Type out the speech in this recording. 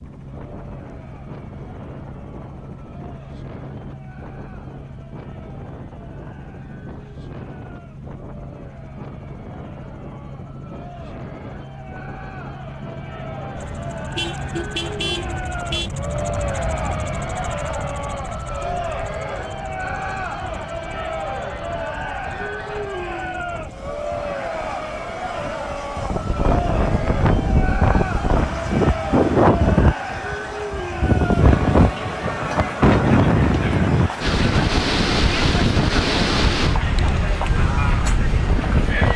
(no speech)